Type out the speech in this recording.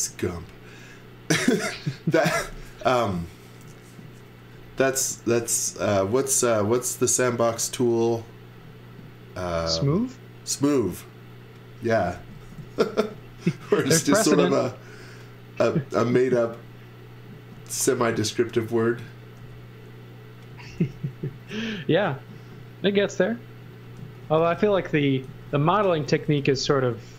Gump. That's what's the sandbox tool? Smooth. Yeah. Or it's just sort of a made up semi-descriptive word. Yeah, it gets there. Although I feel like the modeling technique is sort of